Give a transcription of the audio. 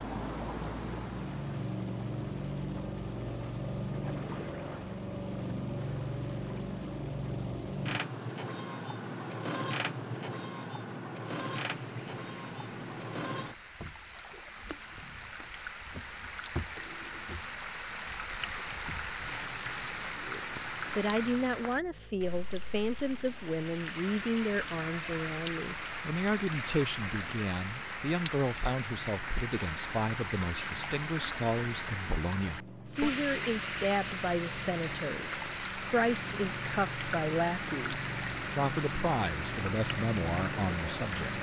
But I do not want to feel the phantoms of women weaving their arms around me. When the argumentation began, the young girl found herself pitted against 5 of the most distinguished scholars in Bologna. Caesar is stabbed by the senators. Christ is cuffed by lackeys. Offered a prize for the best memoir on the subject.